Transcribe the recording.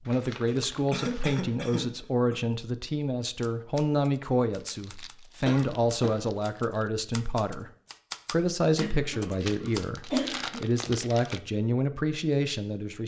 One of the greatest schools of painting owes its origin to the tea master Honnami Koyatsu, famed also as a lacquer artist and potter. Criticize a picture by their ear. It is this lack of genuine appreciation that is